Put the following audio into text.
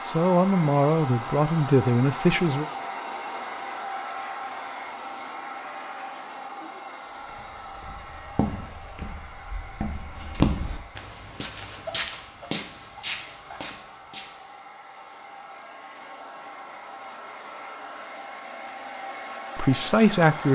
So on the morrow they brought him thither in a fisher's robe. Precise accuracy